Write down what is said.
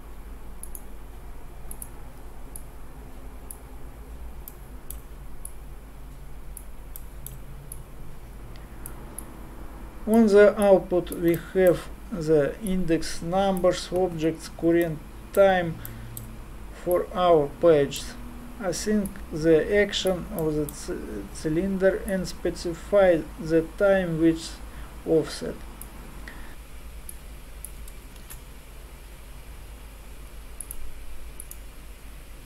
On the output we have the index numbers, objects, current time for our page. I think the action of the cylinder and specify the time width offset.